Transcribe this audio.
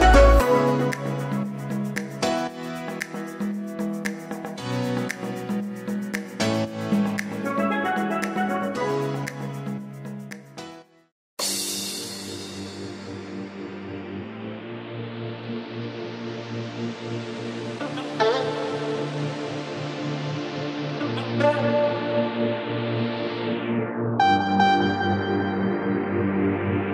(no speech)